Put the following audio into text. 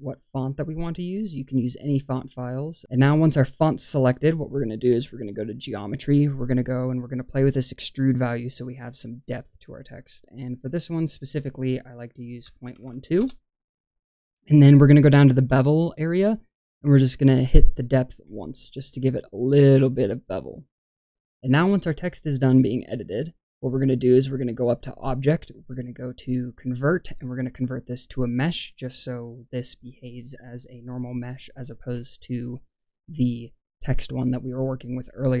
what font that we want to use. You can use any font files. And now once our font's selected, what we're going to do is we're going to go to geometry. We're going to go and we're going to play with this extrude value so we have some depth to our text. And for this one specifically, I like to use 0.12. And then we're going to go down to the bevel area and we're just going to hit the depth once just to give it a little bit of bevel. And now once our text is done being edited, what we're going to do is we're going to go up to Object, we're going to go to Convert, and we're going to convert this to a mesh just so this behaves as a normal mesh as opposed to the text one that we were working with earlier.